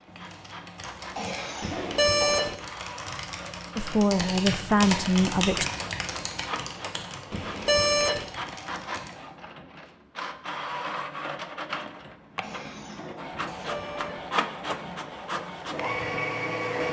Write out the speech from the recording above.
Before her, the phantom of it.